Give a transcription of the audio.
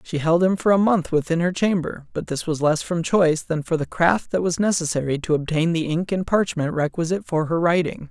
She held him for a month within her chamber, but this was less from choice than for the craft that was necessary to obtain the ink and parchment requisite for her writing.